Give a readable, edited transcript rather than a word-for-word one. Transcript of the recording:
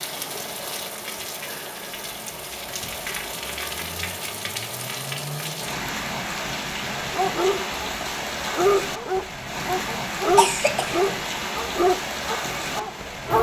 (no speech)